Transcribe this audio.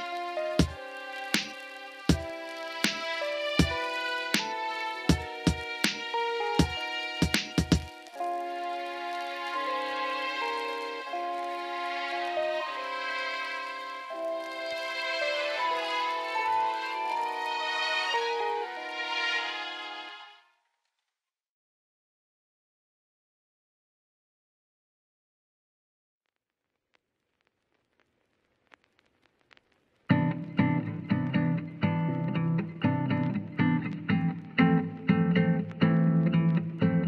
(no speech)